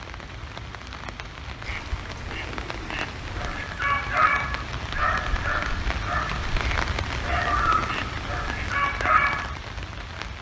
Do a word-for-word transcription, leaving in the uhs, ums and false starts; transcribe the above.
(no speech)